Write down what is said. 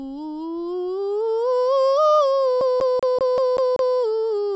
(no speech)